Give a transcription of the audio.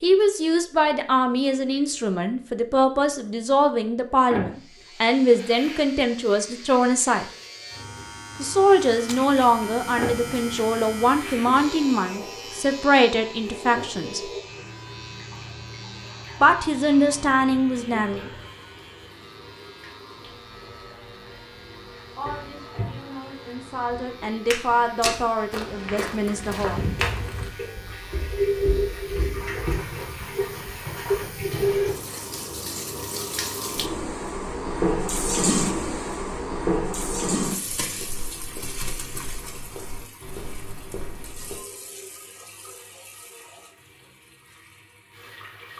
He was used by the army as an instrument for the purpose of dissolving the parliament and was then contemptuously thrown aside. The soldiers, no longer under the control of one commanding mind, separated into factions. But his understanding was narrow. All these tribunals insulted and defied the authority of Westminster Hall.